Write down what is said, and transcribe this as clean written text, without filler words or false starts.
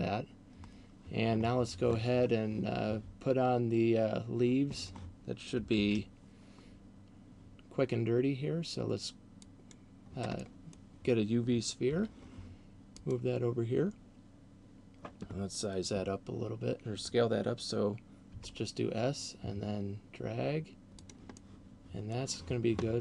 that. And now let's go ahead and put on the leaves. That should be quick and dirty here. So let's get a UV sphere. Move that over here. Let's size that up a little bit, or scale that up. So let's just do S and then drag. And that's going to be good.